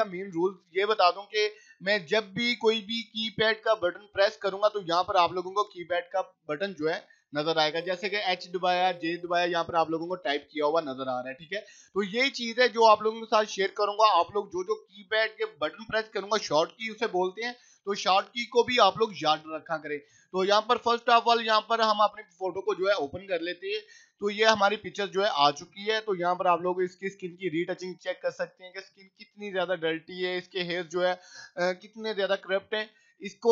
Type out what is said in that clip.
Main rule ये बता दूं कि मैं जब भी कोई भी कीपैड का बटन प्रेस करूंगा तो यहाँ पर आप लोगों को कीपैड का बटन जो है नजर आएगा, जैसे कि H दबाया, J दबाया, यहाँ पर आप लोगों को टाइप किया हुआ नजर आ रहा है। ठीक है, तो यही चीज है जो आप लोगों के साथ शेयर करूंगा। आप लोग जो कीपैड के बटन प्रेस करूंगा शॉर्ट की उसे बोलते हैं, तो शॉर्ट की को भी आप लोग याद रखा करें। तो यहाँ पर फर्स्ट ऑफ ऑल यहाँ पर हम अपनी फोटो को जो है ओपन कर लेते हैं। तो ये हमारी पिक्चर जो है आ चुकी है। तो यहाँ पर आप लोग इसकी स्किन की रीटचिंग चेक कर सकते हैं कि स्किन कितनी ज्यादा डर्टी है, इसके हेयर जो है कितने ज्यादा करप्ट है। इसको